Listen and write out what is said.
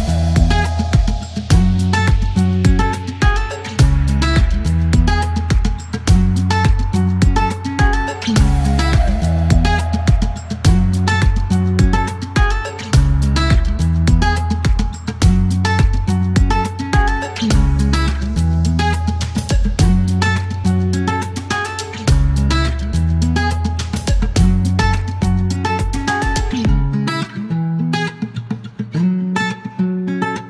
(no speech)